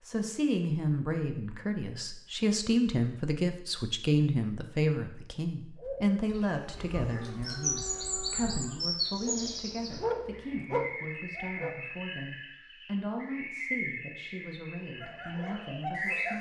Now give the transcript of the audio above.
So seeing him brave and courteous, she esteemed him for the gifts which gained him the favor of the king, and they loved together in their youth. Company were fully knit together. The king walked with his daughter before them, and all might see that she was arrayed in nothing but her